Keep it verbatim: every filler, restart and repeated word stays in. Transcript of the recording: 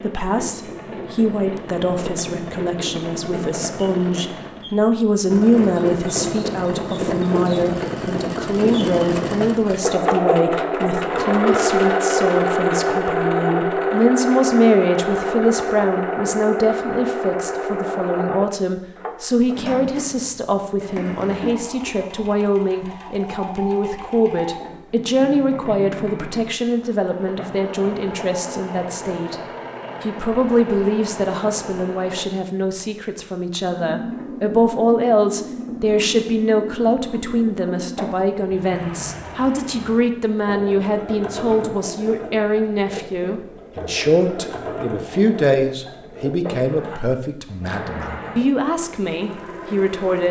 The past? He wiped that off his recollection as with a sponge. Now he was a new man with his feet out of the mire and a clean road all the rest of the way, with a clean, sweet soul for his companion. Mensmore's marriage with Phyllis Brown was now definitely fixed for the following autumn, so he carried his sister off with him on a hasty trip to Wyoming in company with Corbett, a journey required for the protection and development of their joint interests in that state. He probably believes that a husband and wife should have no secrets from each other. Above all else, there should be no cloud between them as to bygone events. How did you greet the man you had been told was your erring nephew? In short, in a few days, he became a perfect madman. Do you ask me? He retorted.